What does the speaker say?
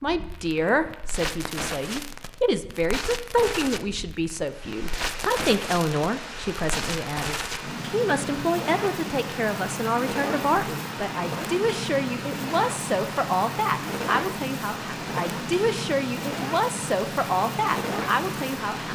"My dear," said he to his lady, "it is very provoking that we should be so few." "I think, Eleanor," she presently added, "we must employ Edward to take care of us in our return to Barton. But I do assure you it was so for all that. I will tell you how. I do assure you it was so for all that. I will tell you how.